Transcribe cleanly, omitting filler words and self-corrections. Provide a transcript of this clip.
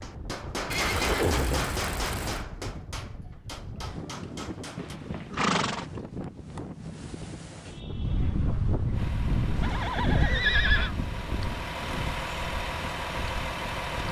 (no speech)